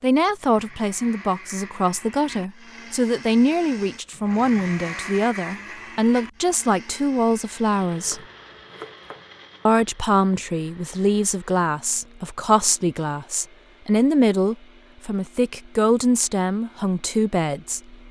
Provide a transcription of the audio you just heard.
They now thought of placing the boxes across the gutter, so that they nearly reached from one window to the other, and looked just like two walls of flowers. A large palm tree with leaves of glass, of costly glass, and in the middle, from a thick golden stem, hung two beds,